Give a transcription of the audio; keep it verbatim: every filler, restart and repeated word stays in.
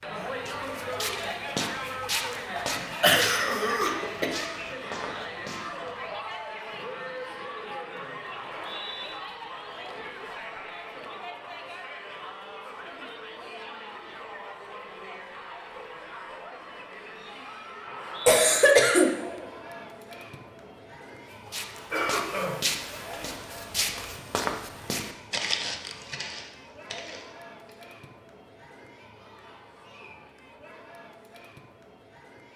(no speech)